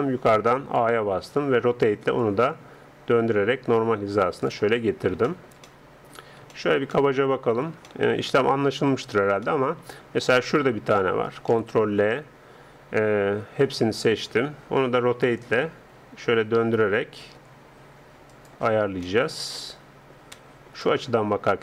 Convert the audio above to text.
Yukarıdan A'ya bastım ve rotate ile onu da döndürerek normal hizasına şöyle getirdim. Şöyle bir kabaca bakalım. İşlem anlaşılmıştır herhalde ama mesela şurada bir tane var. Ctrl L. Hepsini seçtim. Onu da rotate ile şöyle döndürerek ayarlayacağız. Şu açıdan bakarken